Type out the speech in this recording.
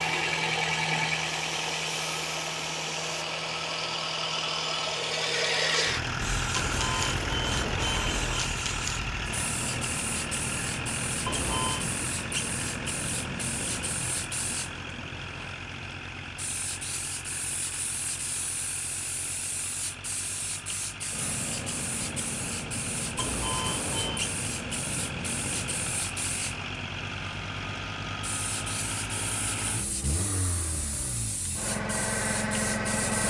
(no speech)